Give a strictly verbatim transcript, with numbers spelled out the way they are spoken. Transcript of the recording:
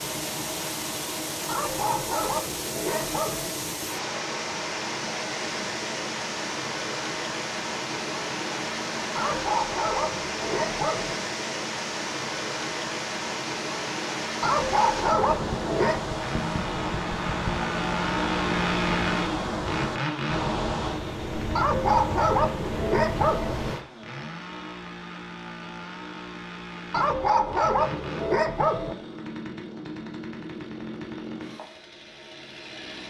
(no speech)